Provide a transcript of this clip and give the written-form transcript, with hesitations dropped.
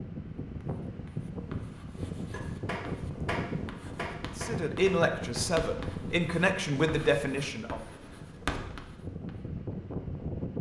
Considered in Lecture 7 in connection with the definition of